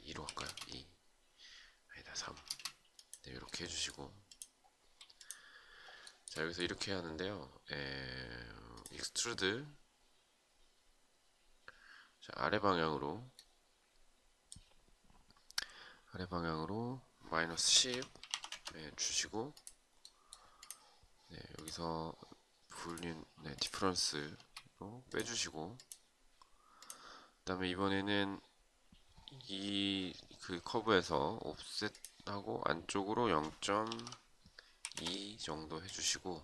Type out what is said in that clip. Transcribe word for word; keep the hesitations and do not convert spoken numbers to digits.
이로 할까요? 이 아니다 삼. 네, 이렇게 해주시고, 자 여기서 이렇게 하는데요. 에... 익스트루드, 자 아래 방향으로 아래 방향으로 마이너스 십 네, 주시고, 네, 여기서 불린 네, 디퍼런스로 빼주시고, 그 다음에 이번에는 이 그 커브에서 옵셋하고 안쪽으로 영 점 이 정도 해주시고,